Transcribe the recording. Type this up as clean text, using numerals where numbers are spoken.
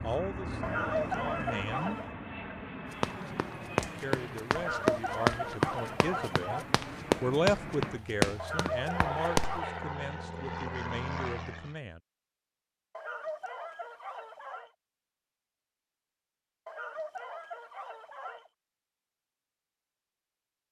all the soldiers on hand carried the rest of the army to Point Isabel, were left with the garrison, and the march was commenced with the remainder of the command.